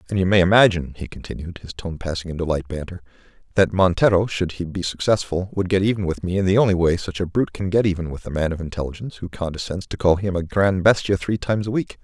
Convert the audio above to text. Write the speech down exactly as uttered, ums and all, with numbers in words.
And you may imagine, he continued, his tone passing into light banter, that Montero, should he be successful, would get even with me in the only way such a brute can get even with a man of intelligence who condescends to call him a gran bestia three times a week.